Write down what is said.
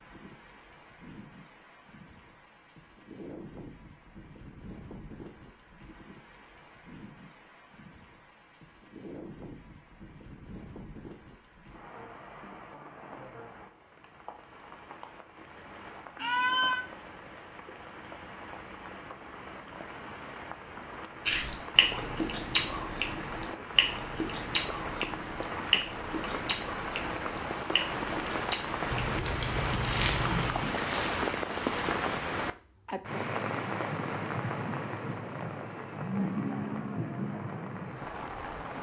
At